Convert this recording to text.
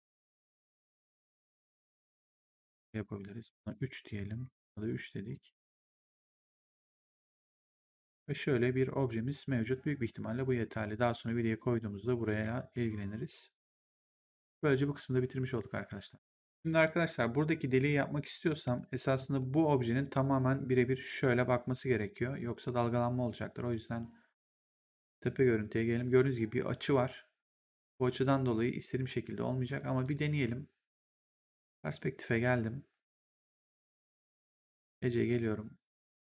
Yapabiliriz. Buna 3 diyelim. Buna da 3 dedik. Ve şöyle bir objemiz mevcut. Büyük bir ihtimalle bu yeterli. Daha sonra videoya koyduğumuzda buraya ilgileniriz. Böylece bu kısmı da bitirmiş olduk arkadaşlar. Şimdi arkadaşlar buradaki deliği yapmak istiyorsam esasında bu objenin tamamen birebir şöyle bakması gerekiyor. Yoksa dalgalanma olacaktır. O yüzden tepe görüntüye gelelim. Gördüğünüz gibi bir açı var. Bu açıdan dolayı istediğim şekilde olmayacak ama bir deneyelim. Perspektife geldim. Ece'ye geliyorum.